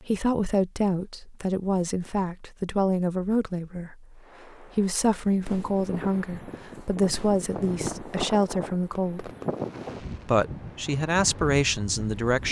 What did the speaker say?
He thought without doubt that it was, in fact, the dwelling of a road laborer. He was suffering from cold and hunger, but this was, at least, a shelter from the cold. But she had aspirations in the direction